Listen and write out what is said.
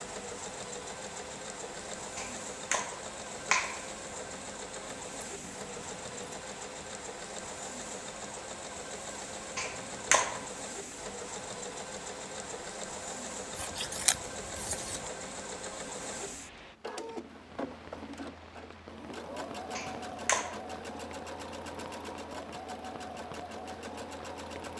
(no speech)